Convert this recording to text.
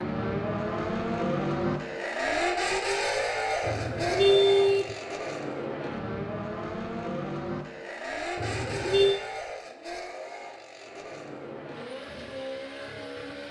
(no speech)